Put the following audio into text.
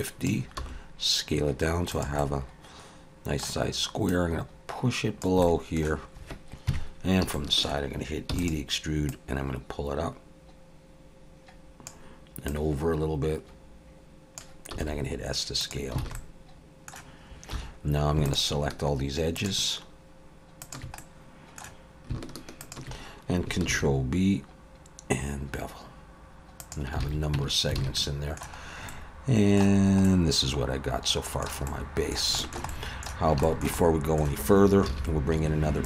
50, scale it down so I have a nice size square. I'm going to push it below here, and from the side I'm going to hit E to extrude, and I'm going to pull it up and over a little bit, and I'm going to hit S to scale. Now I'm going to select all these edges and Control B and bevel, and have a number of segments in there. And this is what I got so far for my base. How about, before we go any further, we'll bring in another